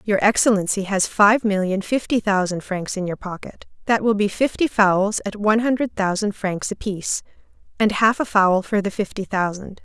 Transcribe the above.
Your Excellency has 5,050,000 francs in your pocket. That will be 50 fowls at 100,000 francs apiece, and half a fowl for the 50,000.